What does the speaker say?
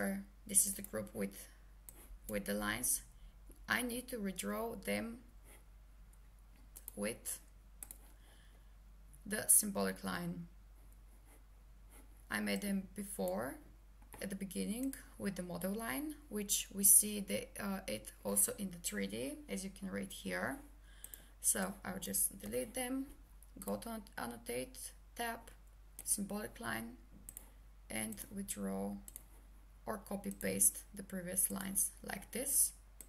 this is the group with the lines. I need to redraw them with the symbolic line. I made them before at the beginning with the model line, which we see it also in the 3D, as you can read here. So I'll just delete them, go to annotate tab, symbolic line, and withdraw or copy paste the previous lines like this.